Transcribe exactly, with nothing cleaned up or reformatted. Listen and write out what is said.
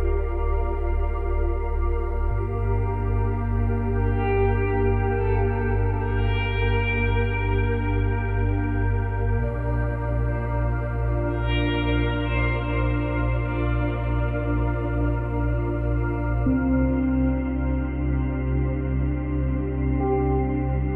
(no speech)